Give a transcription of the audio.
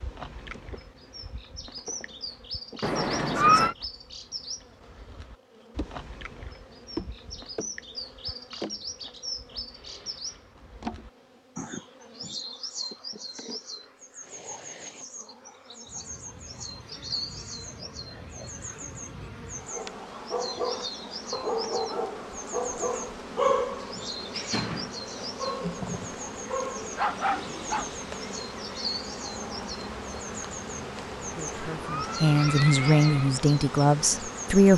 Hands in his ring and his dainty gloves, 3 or